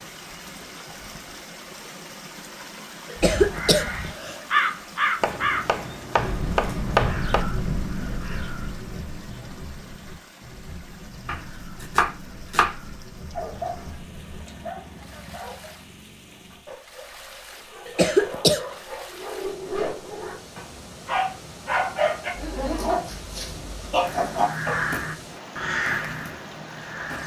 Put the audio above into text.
(no speech)